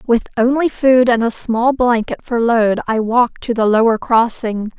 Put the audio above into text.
With only food and a small blanket for load, I walked to the lower crossing.